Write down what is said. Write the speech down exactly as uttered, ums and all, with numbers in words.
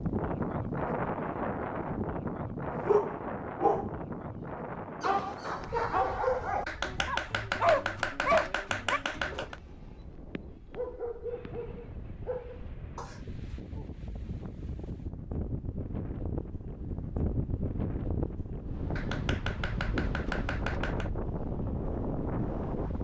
(no speech)